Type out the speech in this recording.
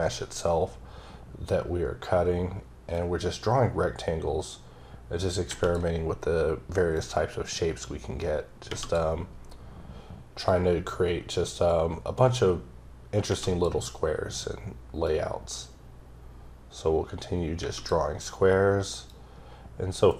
mesh itself that we are cutting, and we're just drawing rectangles, just experimenting with the various types of shapes we can get, just trying to create just a bunch of interesting little squares and layouts. So we'll continue just drawing squares, and so